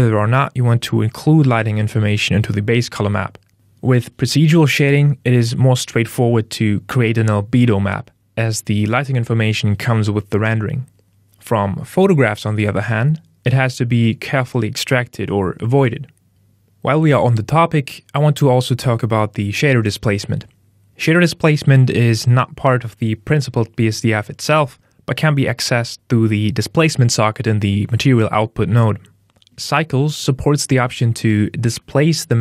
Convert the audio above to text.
whether or not you want to include lighting information into the base color map. With procedural shading, it is more straightforward to create an albedo map, as the lighting information comes with the rendering. From photographs, on the other hand, it has to be carefully extracted or avoided. While we are on the topic, I want to also talk about the shader displacement. Shader displacement is not part of the principled BSDF itself, but can be accessed through the displacement socket in the material output node. Cycles supports the option to displace the